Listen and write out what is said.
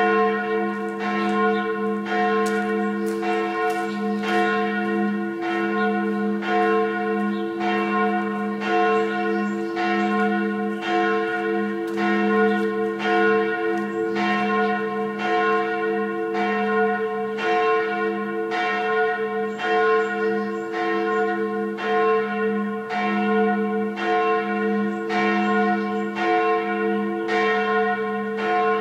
(no speech)